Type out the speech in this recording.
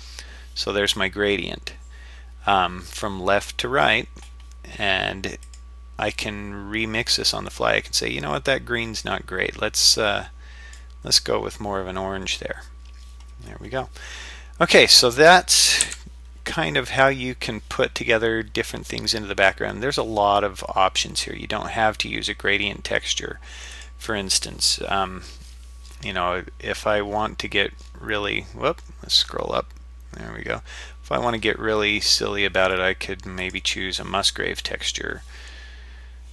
So there's my gradient from left to right, and I can remix this on the fly. I can say, you know what, that green's not great. Let's go with more of an orange there. There we go. Okay, so that's kind of how you can put together different things into the background. There's a lot of options here. You don't have to use a gradient texture. For instance, you know, if I want to get really, let's scroll up. There we go. If I want to get really silly about it, I could maybe choose a Musgrave texture.